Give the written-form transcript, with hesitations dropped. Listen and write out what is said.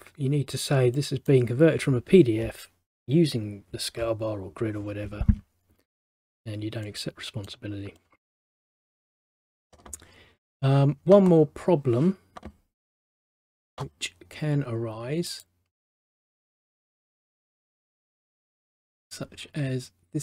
you need to say this is being converted from a PDF using the scale bar or grid or whatever, and you don't accept responsibility. One more problem which can arise, such as this